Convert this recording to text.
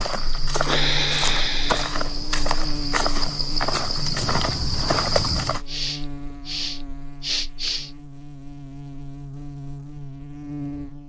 (no speech)